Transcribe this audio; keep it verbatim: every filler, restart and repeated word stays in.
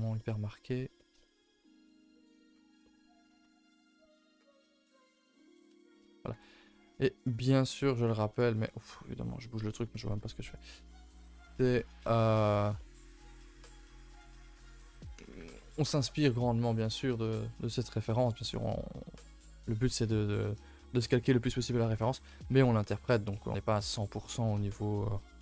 vraiment hyper marqué. Voilà. Et bien sûr, je le rappelle, mais ouf, évidemment, je bouge le truc, mais je vois même pas ce que je fais. C'est... Euh... On s'inspire grandement, bien sûr, de, de cette référence. Bien sûr, on... le but, c'est de, de, de se calquer le plus possible la référence, mais on l'interprète, donc on n'est pas à cent pour cent au niveau... Euh...